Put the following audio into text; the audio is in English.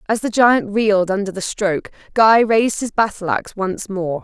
As the giant reeled under the stroke, Guy raised his battle-axe once more.